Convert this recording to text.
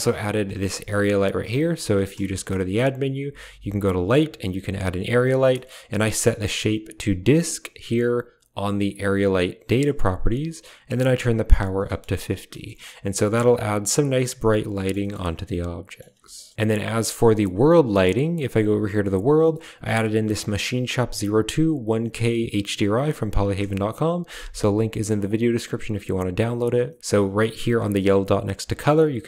Also added this area light right here. So if you just go to the add menu, you can go to light and you can add an area light. And I set the shape to disk here on the area light data properties, and then I turn the power up to 50. And so that'll add some nice bright lighting onto the objects. And then as for the world lighting, if I go over here to the world, I added in this Machine Shop 02 1K HDRI from polyhaven.com. So link is in the video description if you want to download it. So right here on the yellow dot next to color, you